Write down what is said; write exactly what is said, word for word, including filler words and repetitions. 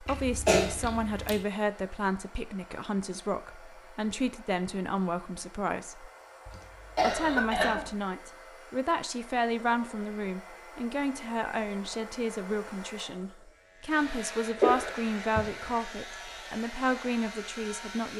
Obviously, someone had overheard their plan to picnic at Hunter's Rock and treated them to an unwelcome surprise. I'll tell her myself tonight. With that, she fairly ran from the room, and going to her own, shed tears of real contrition. Campus was a vast green velvet carpet, and the pale green of the trees had not